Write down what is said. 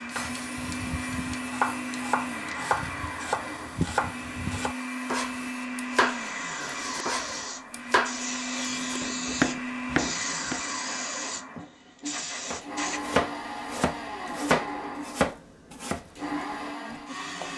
(no speech)